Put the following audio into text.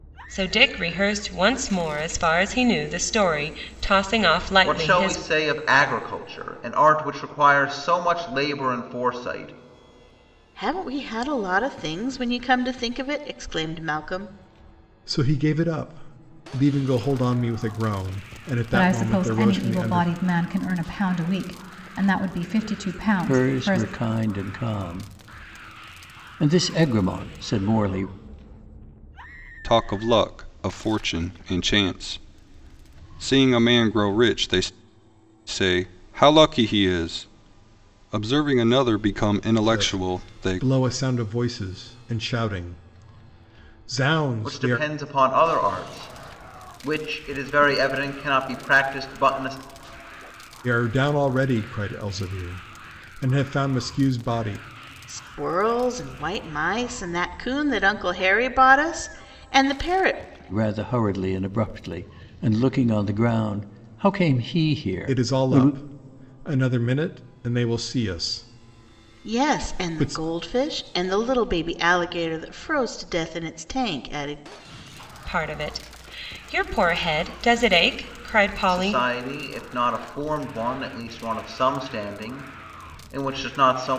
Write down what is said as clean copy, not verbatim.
So Dick rehearsed once more, as far as he knew, the story, tossing off lightly What shall we say of agriculture, an art which requires so much labor and foresight? Haven't we had a lot of things when you come to think of it? Exclaimed Malcolm. So he gave it up, leaving Go hold on me with a groan, and at that moment there rose from the under... But I suppose any able-bodied man can earn £1 a week, and that would be 52 pounds. Hers were kind and calm. And this Egremont, said Morley, talk of luck, of fortune, and chance. Seeing a man grow rich, they say, how lucky he is. Observing another become intellectual, they... Below a sound of voices and shouting. Zounds! Which depends upon other arts, which, it is very evident, cannot be practiced but in a... They are down already, cried Elzevir, and have found Maskew's body. Squirrels and white mice, and that coon that Uncle Harry bought us, and the parrot. Rather hurriedly and abruptly, and looking on the ground, how came he here? It is all up. Another minute, and they will see us. Yes, and the goldfish, and the little baby alligator that froze to death in its tank, added part of it. Your poor head, does it ache? Cried Polly. Society, if not a formed one, at least one of some standing, in which does not so